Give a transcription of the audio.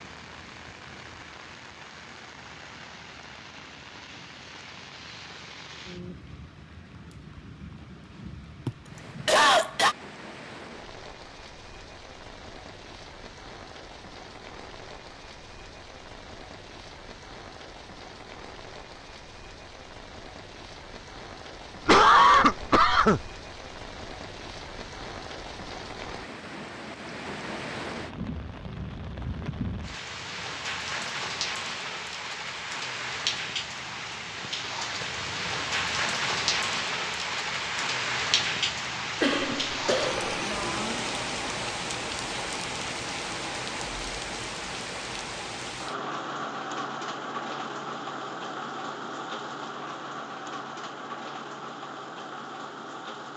(no speech)